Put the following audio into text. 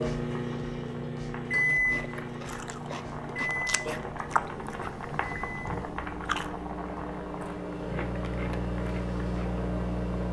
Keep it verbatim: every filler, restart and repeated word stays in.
(no speech)